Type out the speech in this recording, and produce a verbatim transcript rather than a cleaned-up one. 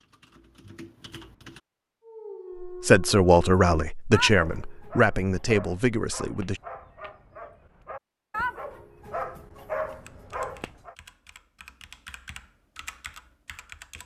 said Sir Walter Raleigh, the chairman, rapping the table vigorously with the...